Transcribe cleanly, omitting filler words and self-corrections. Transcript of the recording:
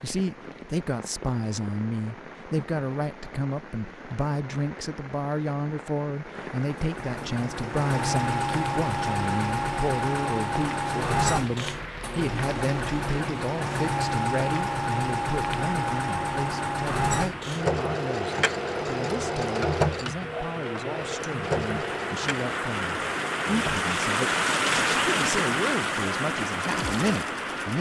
You see, they've got spies on me. They've got a right to come up and buy drinks at the bar yonder forward, and they take that chance to bribe somebody to keep watch on me, Porter or Boots or somebody. He'd had them two papers all fixed and ready, and he had put one of them in place right in the automotive. So this time, his Aunt Polly was all straight with him, and she let fly. Impudence of it, she couldn't say a word for as much as a half a minute.